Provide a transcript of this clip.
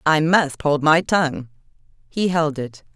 I must hold my tongue. He held it.